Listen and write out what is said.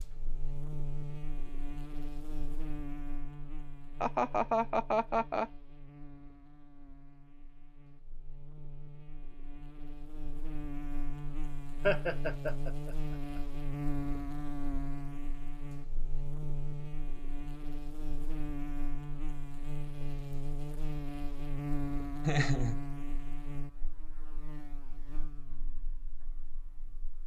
(no speech)